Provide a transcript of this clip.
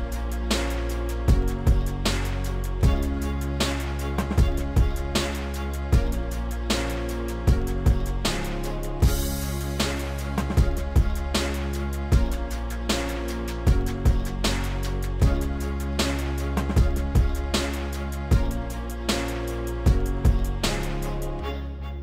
(no speech)